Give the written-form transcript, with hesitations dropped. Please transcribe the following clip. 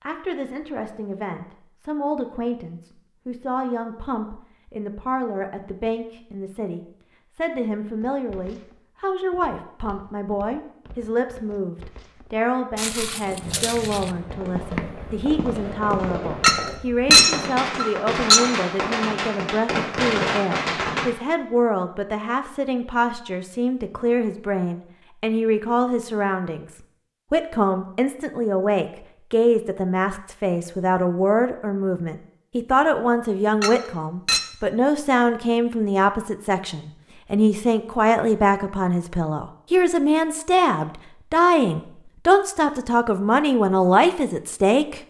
After this interesting event, some old acquaintance, who saw young Pump in the parlor at the bank in the city, said to him familiarly, "How's your wife, Pump, my boy?" His lips moved. Darrell bent his head still lower to listen. The heat was intolerable. He raised himself to the open window that he might get a breath of cooler air. His head whirled, but the half-sitting posture seemed to clear his brain, and he recalled his surroundings. Whitcomb, instantly awake, gazed at the masked face without a word or movement. He thought at once of young Whitcomb, but no sound came from the opposite section, and he sank quietly back upon his pillow. "Here is a man stabbed, dying. Don't stop to talk of money when a life is at stake."